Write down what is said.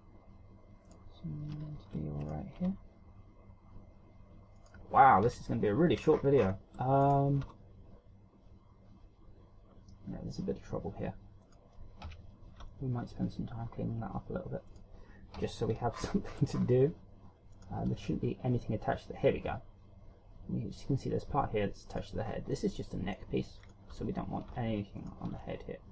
Seems to be alright here. Wow, this is going to be a really short video. Yeah, there's a bit of trouble here. We might spend some time cleaning that up a little bit, just so we have something to do. There shouldn't be anything attached to the... Here we go. You can see there's part here that's attached to the head. This is just a neck piece, so we don't want anything on the head here.